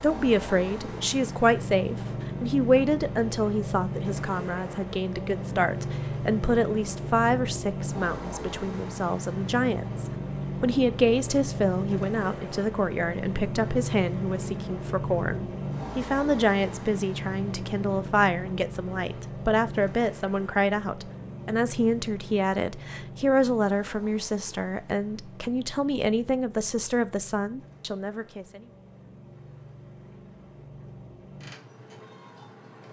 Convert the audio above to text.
Don't be afraid, she is quite safe," and he waited until he thought that his comrades had gained a good start, and put at least 5 or 6 mountains between themselves and the giants. When he had gazed his fill he went out into the courtyard and picked up his hen who was seeking for corn. He found the giants busy trying to kindle a fire and get some light, but after a bit someone cried out, and as he entered he added, "Here is a letter from your sister, and can you tell me anything of the sister of the sun? She'll never kiss anyone."